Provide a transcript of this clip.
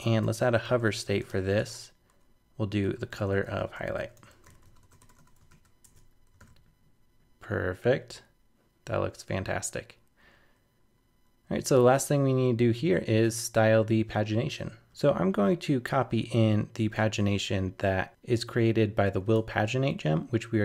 And let's add a hover state for this. We'll do the color of highlight. Perfect. That looks fantastic. All right, so the last thing we need to do here is style the pagination. So I'm going to copy in the pagination that is created by the Will Paginate gem, which we